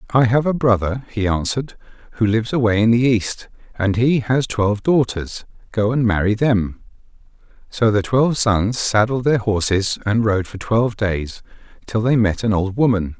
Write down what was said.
"I have a brother," he answered, "who lives away in the east, and he has 12 daughters. Go and marry them." So the 12 sons saddled their horses and rode for 12 days, till they met an old woman,